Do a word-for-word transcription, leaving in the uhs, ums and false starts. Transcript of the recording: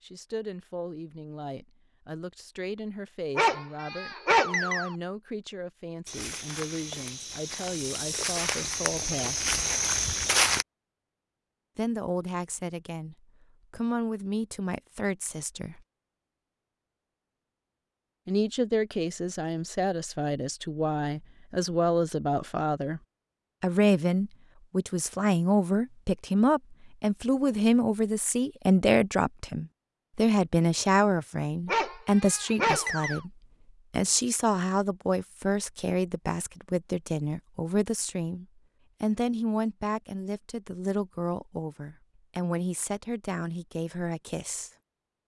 She stood in full evening light. I looked straight in her face, and Robert, you know I'm no creature of fancies and delusions. I tell you, I saw her soul pass. Then the old hag said again, "Come on with me to my third sister." In each of their cases I am satisfied as to why, as well as about father. A raven, which was flying over, picked him up and flew with him over the sea, and there dropped him. There had been a shower of rain, and the street was flooded. As she saw how the boy first carried the basket with their dinner over the stream, and then he went back and lifted the little girl over, and when he set her down he gave her a kiss.